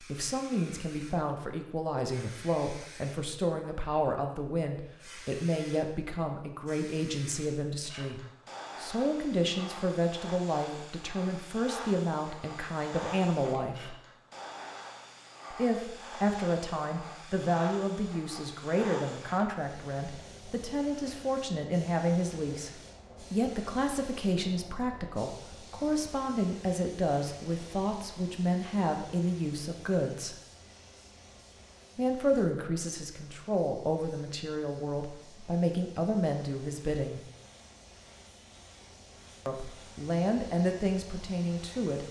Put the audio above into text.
If some means can be found for equalizing the flow and for storing the power of the wind, it may yet become a great agency of industry. Soil conditions for vegetable life determine first the amount and kind of animal life. If, after a time, the value of the use is greater than the contract rent, the tenant is fortunate in having his lease. Yet the classification is practical, corresponding as it does with thoughts which men have in the use of goods. Man further increases his control over the material world by making other men do his bidding. Land and the things pertaining to it